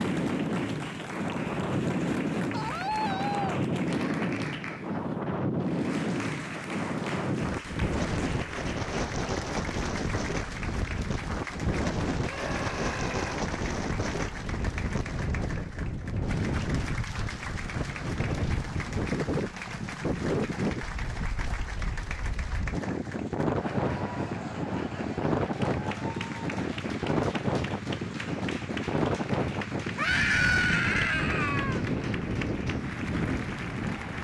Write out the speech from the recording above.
(no speech)